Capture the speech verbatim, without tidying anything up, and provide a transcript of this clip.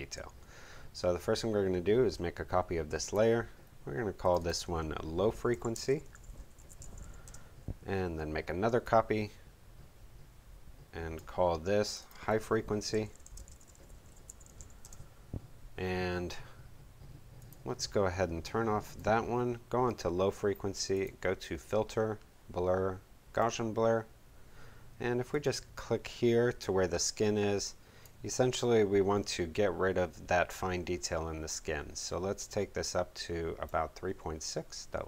detail. So the first thing we're going to do is make a copy of this layer. We're going to call this one low frequency, and then make another copy and call this high frequency. And let's go ahead and turn off that one, go into low frequency, go to filter, blur, Gaussian blur, and if we just click here to where the skin is, essentially we want to get rid of that fine detail in the skin. So let's take this up to about three point six. That